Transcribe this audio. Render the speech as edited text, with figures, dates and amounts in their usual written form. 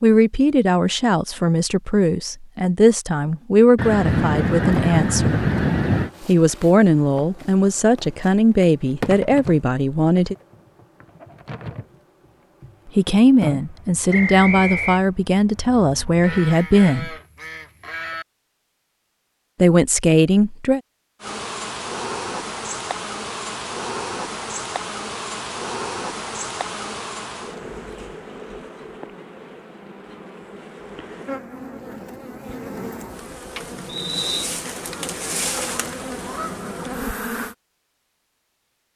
We repeated our shouts for Mr. Preuss, and this time we were gratified with an answer. He was born in Lowell and was such a cunning baby that everybody wanted it. He came in and sitting down by the fire began to tell us where he had been. They went skating,